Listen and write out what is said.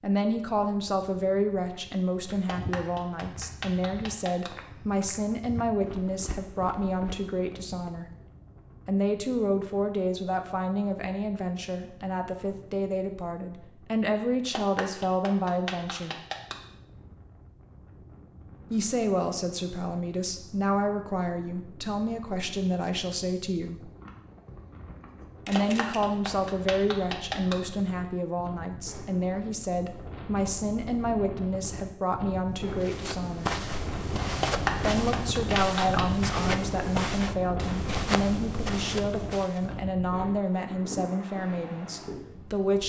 And then he called himself a very wretched and most unhappy of all knights. And there he said, My sin and my wickedness have brought me unto great dishonour. And they two rode 4 days without finding of any adventure, and at the 5th day they departed, and everych held as fell them by adventure. Ye say well, said Sir Palomides, now I require you, tell me a question that I shall say to you. And then he called himself a very wretched and most unhappy of all knights. And there he said, My sin and my wickedness have brought me unto great dishonour. Then looked Sir Galahad on his arms that nothing failed him, and then he put his shield afore him, and anon there met him 7 fair maidens, the which